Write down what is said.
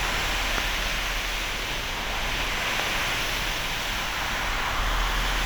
(no speech)